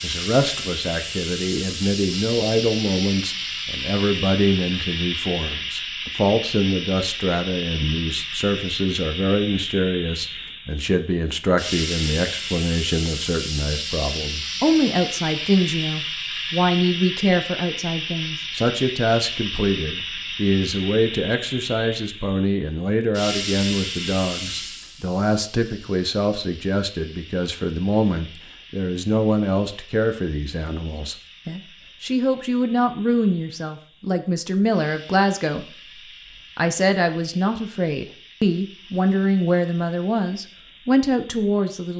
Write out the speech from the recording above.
is a restless activity, admitting no idle moments and ever budding into new forms. The faults in the dust strata in these surfaces are very mysterious and should be instructive in the explanation of certain nice problems. Only outside things, you know. Why need we care for outside things? Such a task completed, he is away to exercise his pony and later out again with the dogs, the last typically self-suggested because for the moment there is no one else to care for these animals. She hoped you would not ruin yourself, like Mr. Miller of Glasgow. I said I was not afraid. He, wondering where the mother was, went out towards the little